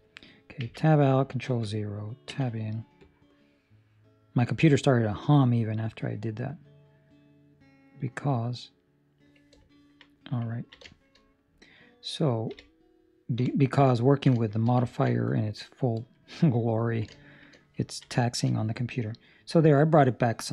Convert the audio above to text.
Okay, tab out, control 0, tab in. My computer started to hum even after I did that. Because, all right. So, because working with the modifier in its full glory, it's taxing on the computer. So there, I brought it back some.